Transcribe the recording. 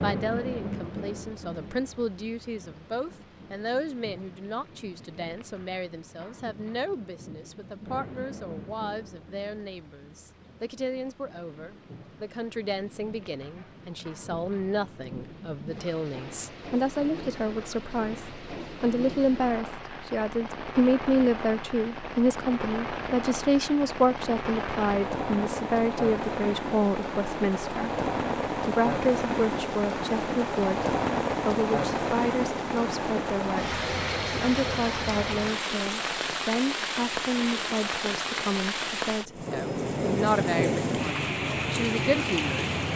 Fidelity and complaisance are the principal duties of both, and those men who do not choose to dance or marry themselves have no business with the partners or wives of their neighbors. The cotillions were over, the country dancing beginning, and she saw nothing of the Tilneys. And as I looked at her with surprise, and a little embarrassed, she added, "He made me live there too, in his company." Legislation was worked up and applied in the severity of the great hall of Westminster, the rafters of which were of chequered wood, over which spiders now spread their webs. The under part bowed low still. Then, half turning his head towards the Commons, he said, "No, not a very rich one. She was a good-humoured,